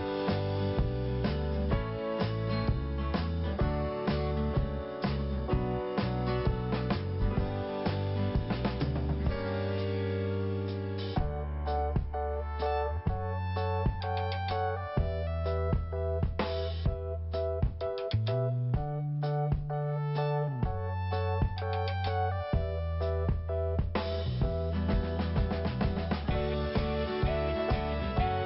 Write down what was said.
(no speech)